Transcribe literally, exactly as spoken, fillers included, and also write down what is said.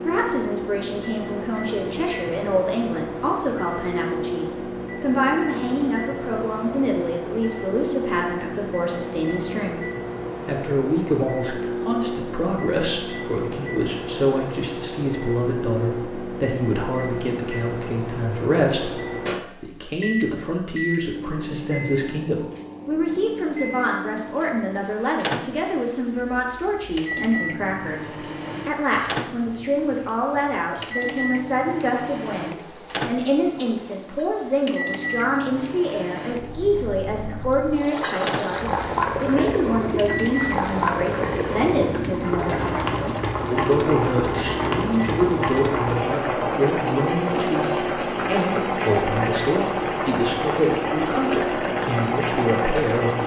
Perhaps his inspiration came from cone-shaped Cheshire in Old England, also called pineapple cheese, combined with the hanging up of provolones in Italy that leaves the looser pattern of the four sustaining strings. After a week of almost constant progress, for the king was so anxious to see his beloved daughter that he would hardly give the cavalcade time to rest, it came to the frontiers of Princess Zanza's kingdom. We received from savant Brest Orton another letter, together with some Vermont store cheese and some crackers. At last, when the string was all let out, there came a sudden gust of wind, and in an instant poor Zingle was drawn into the air as easily as an ordinary kite flies. "It may be one of those being surrounding our Grace's descendants," said Mother Augusta. Roberto nursed a strange little book in the dark of a great lonely tree, and, opening the store, he discovered a couplet in which were a pair of